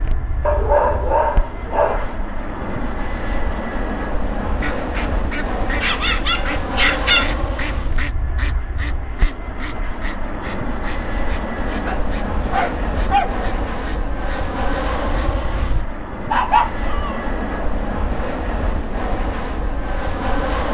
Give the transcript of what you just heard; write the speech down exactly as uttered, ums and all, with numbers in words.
(no speech)